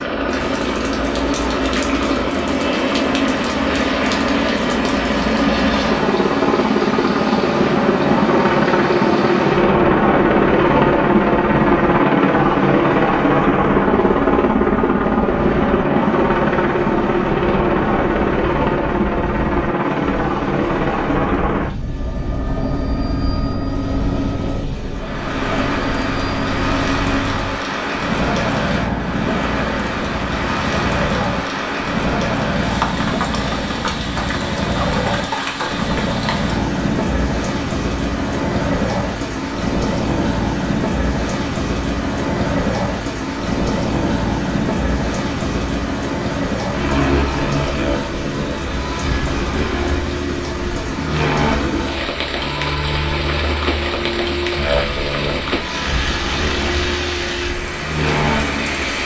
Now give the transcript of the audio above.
(no speech)